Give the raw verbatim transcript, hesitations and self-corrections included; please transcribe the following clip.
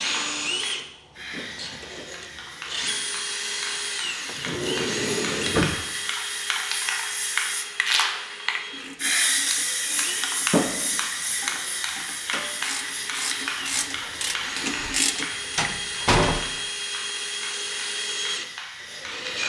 (no speech)